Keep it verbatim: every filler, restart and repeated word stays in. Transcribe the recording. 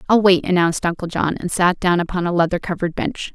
"I'll wait," announced Uncle John, and sat down upon a leather-covered bench.